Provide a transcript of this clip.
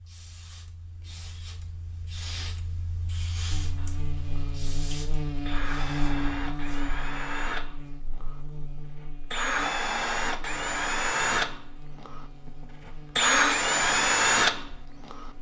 (no speech)